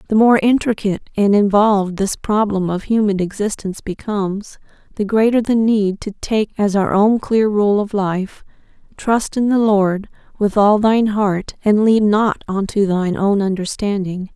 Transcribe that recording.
The more intricate and involved this problem of human existence becomes, the greater the need to take as our own clear rule of life, "Trust in the Lord with all thine heart, and lean not unto thine own understanding."